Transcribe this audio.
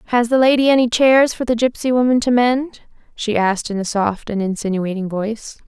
"Has the lady any chairs for the gypsy woman to mend?" she asked in a soft and insinuating voice.